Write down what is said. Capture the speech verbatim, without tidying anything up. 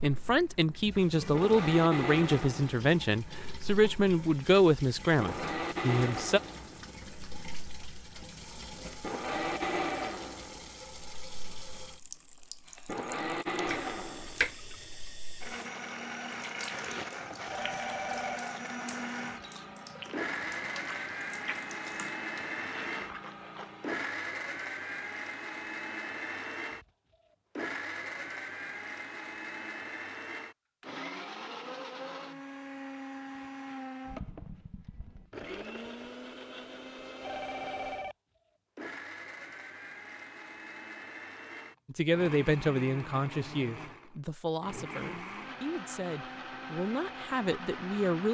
In front and keeping just a little beyond the range of his intervention, Sir Richmond would go with Miss Grammont. He himself... Together they bent over the unconscious youth. The philosopher, he had said, will not have it that we are really